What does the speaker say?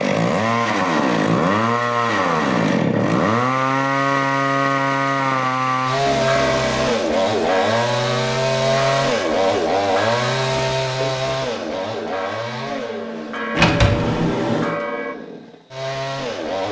(no speech)